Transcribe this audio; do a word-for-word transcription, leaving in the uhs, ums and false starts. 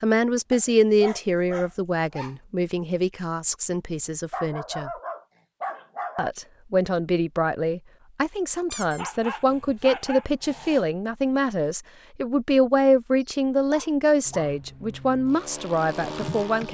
A man was busy in the interior of the wagon, moving heavy casks and pieces of furniture. "But," went on Biddy brightly, "I think sometimes that if one could get to the pitch of feeling nothing matters, it would be a way of reaching the letting go stage which one must arrive at before one